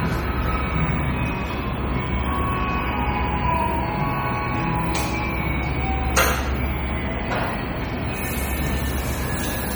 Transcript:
(no speech)